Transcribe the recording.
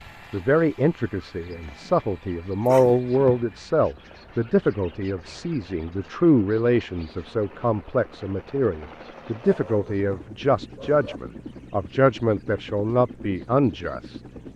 The very intricacy and subtlety of the moral world itself, the difficulty of seizing the true relations of so complex a material, the difficulty of just judgment, of judgment that shall not be unjust,